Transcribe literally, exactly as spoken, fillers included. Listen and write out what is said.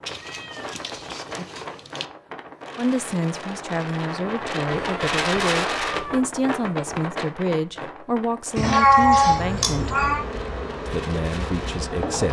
One descends from his traveling observatory a little later, then stands on Westminster Bridge, or walks along the Thames embankment. The man reaches exit.